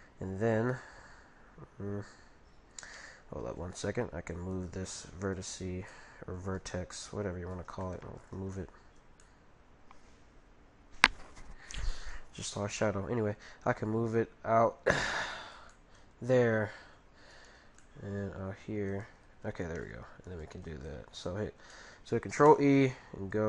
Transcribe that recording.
And then, hold up 1 second, I can move this vertice or vertex, whatever you want to call it, I'll move it. Just our shadow. Anyway, I can move it out there and out here. Okay, there we go. And then we can do that. So hit Control E and go.